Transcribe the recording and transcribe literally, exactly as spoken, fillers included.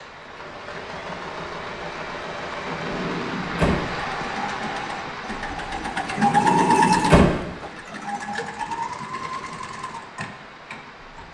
(no speech)